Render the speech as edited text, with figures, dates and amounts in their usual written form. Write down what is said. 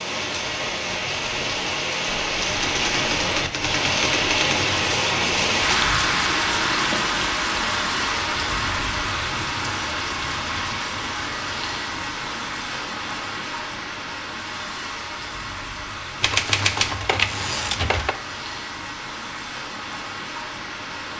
(no speech)